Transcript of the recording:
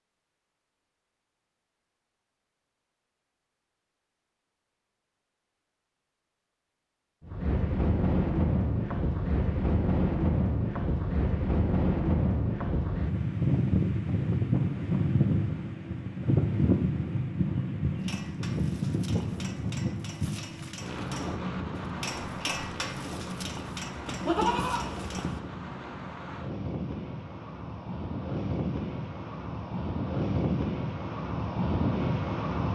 (no speech)